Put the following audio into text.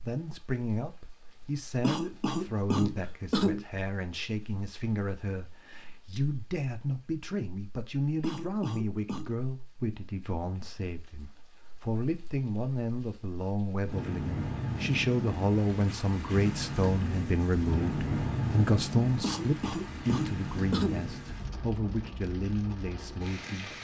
Then, springing up, he said, throwing back his wet hair and shaking his finger at her, "You dared not betray me, but you nearly drowned me, wicked girl." Wicked Yvonne saved him, for lifting one end of the long web of linen, she showed a hollow whence some great stone had been removed, and Gaston slipped it into the green nest, over which the linen lay smoothly